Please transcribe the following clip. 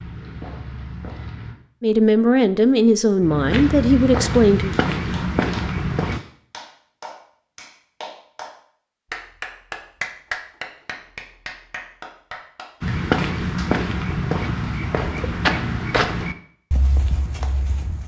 made a memorandum in his own mind that he would explain to her.